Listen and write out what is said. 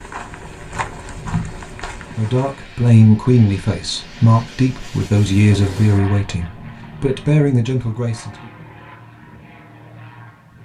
Her dark, plain, queenly face, marked deep with those years of weary waiting, but bearing the gentle grace and